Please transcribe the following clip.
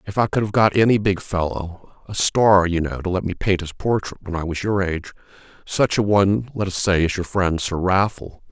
If I could have got any big fellow, a star, you know, to let me paint his portrait when I was your age, such a one, let us say, as your friend Sir Raffle,